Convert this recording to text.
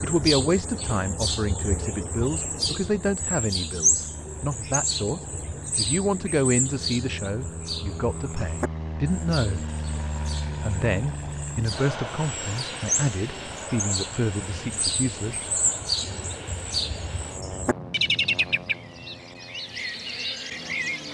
It would be a waste of time offering to exhibit bills because they don't have any bills. Not that sort. If you want to go in to see the show, you've got to pay. Didn't know. And then, in a burst of confidence, I added, feeling that further deceit was useless,